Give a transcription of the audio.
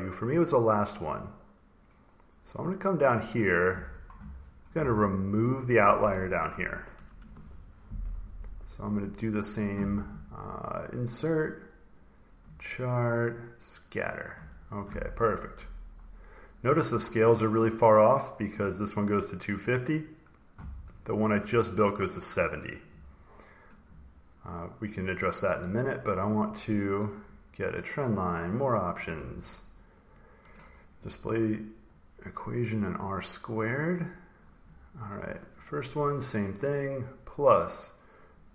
For me, it was the last one. So I'm going to come down here. I'm going to remove the outlier down here. So I'm going to do the same insert, chart, scatter. Okay, perfect. Notice the scales are really far off because this one goes to 250. The one I just built goes to 70. We can address that in a minute, but I want to get a trend line, more options. Display equation and R squared. All right, first one, same thing, plus